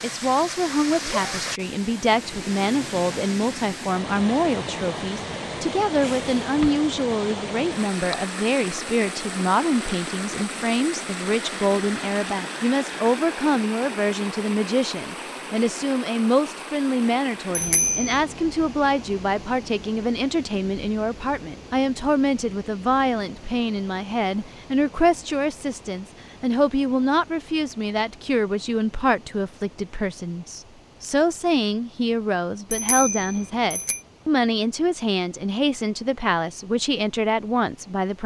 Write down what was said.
Its walls were hung with tapestry and bedecked with manifold and multiform armorial trophies, together with an unusually great number of very spirited modern paintings in frames of rich golden arabat. You must overcome your aversion to the magician and assume a most friendly manner toward him, and ask him to oblige you by partaking of an entertainment in your apartment. I am tormented with a violent pain in my head, and request your assistance, and hope you will not refuse me that cure which you impart to afflicted persons." So saying, he arose, but held down his head, money into his hand, and hastened to the palace, which he entered at once by the